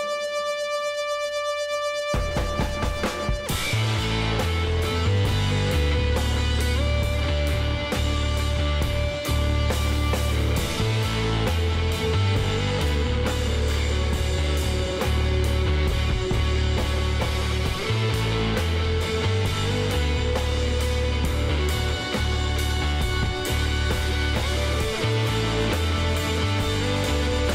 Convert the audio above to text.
(no speech)